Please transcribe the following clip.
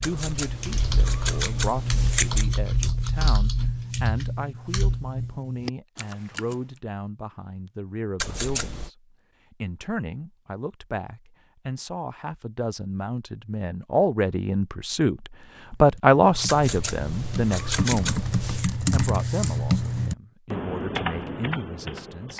200 feet, therefore, brought me to the edge of the town, and I wheeled my pony and rode down behind the rear of the buildings. In turning, I looked back and saw half a dozen mounted men already in pursuit, but I lost sight of them the next moment, and brought them along with him, in order to make any resistance